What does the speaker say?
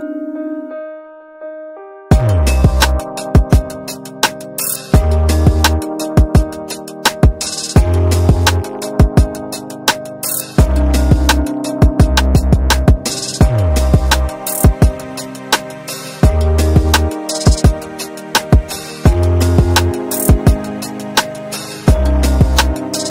(no speech)